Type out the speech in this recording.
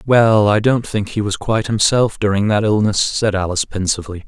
"Well, I don't think he was quite himself during that illness," said Alice pensively.